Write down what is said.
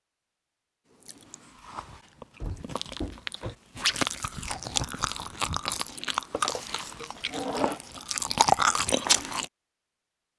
(no speech)